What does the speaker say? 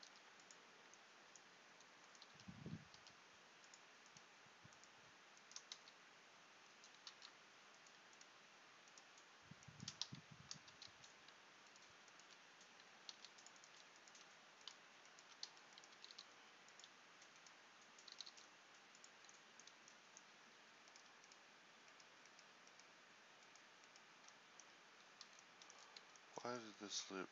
Why did this loop